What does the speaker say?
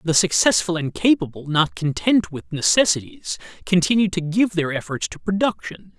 The successful and capable, not content with necessities, continue to give their efforts to production,